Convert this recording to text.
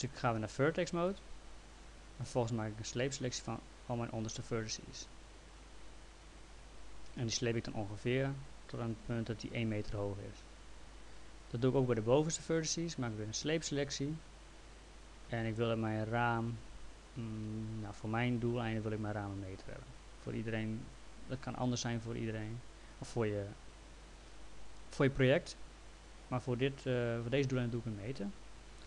Dus gaan we naar vertex mode. En vervolgens maak ik een sleepselectie van al mijn onderste vertices. En die sleep ik dan ongeveer tot aan het punt dat die 1 meter hoog is. Dat doe ik ook bij de bovenste vertices. Maak ik weer een sleepselectie. En ik wil dat mijn raam, voor mijn doeleinde wil ik mijn raam 1 meter hebben. Voor iedereen, dat kan anders zijn voor iedereen. Of voor je project. Maar voor deze doeleinde doe ik 1 meter.